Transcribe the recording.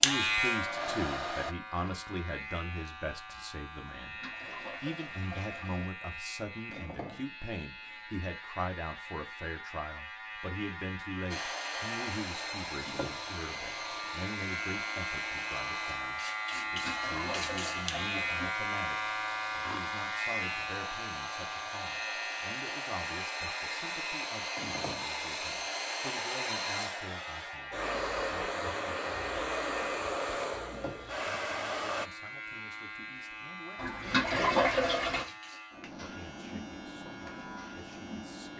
He was pleased, too, that he honestly had done his best to save the man. Even in that moment of sudden and acute pain, he had cried out for a fair trial. But he had been too late. He knew he was feverish and irritable, and he made a great effort to drive it down. It was true that he had been wounded by a fanatic, but he was not sorry to bear pain in such a cause, and it was obvious that the sympathy of Edith was with him. So the girl went downstairs once more, and got ready with her hat. Simultaneously to east and west, but her hands shaking so much that she could